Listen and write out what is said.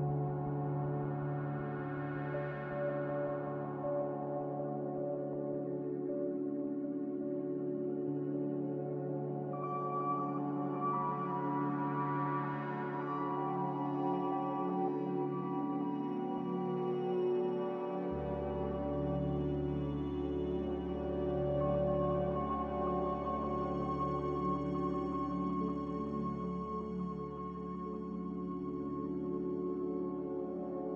(no speech)